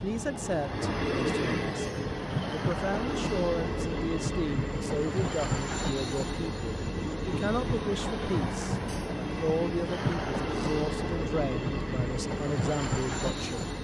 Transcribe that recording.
Please accept these journeys, the profound assurance of the esteem so begotten toward your people. You cannot but wish for peace, and all the other peoples exhausted and drained by this unexampled butchery.